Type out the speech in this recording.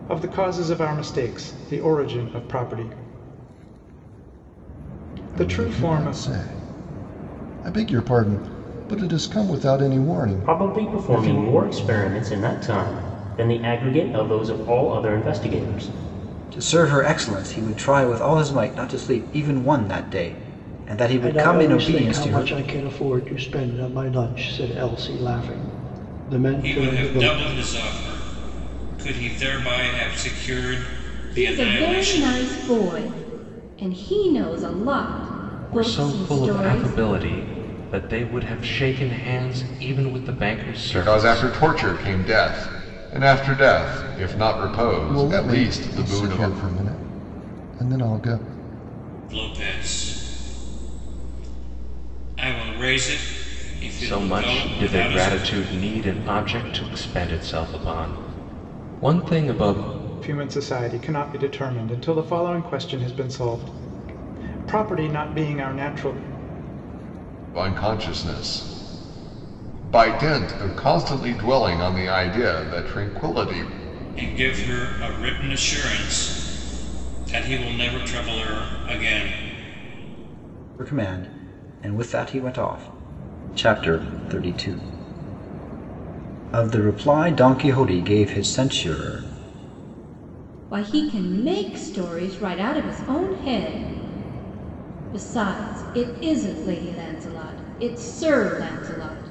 of the causes of our mistakes, the origin of property. The true form of... I beg your pardon, but it has come without any warning. Probably performing more experiments in that time than the aggregate of those of all other investigators. To serve Her Excellence, he would try with all his might not to sleep even one that day, and that he would come in obedience to her. I much I can afford to spend on my lunch, said Elsie, laughing. The men he would have doubled his offer. Could he thereby have secured the annihilation? He's a very nice boy, and he knows a lot. We're so full of affability that they would have shaken hands even with the banker's servants. Because after torture came death, and after death, if not repose, at least the boon of a... for a minute, and then I'll go. Lopez, I will raise it if so much did their gratitude need an object to expend itself upon. One thing above human society cannot be determined until the following question has been solved. Property not being our natural unconsciousness. By dint of constantly dwelling on the idea that tranquility, and give her a written assurance that he will never trouble her again. For command, and with that he went off. Chapter 32. Of the reply Don Quixote gave his censurer. Why, he can make stories right out of his own head. Besides, it isn't Lady Lancelot, it's Sir Lancelot.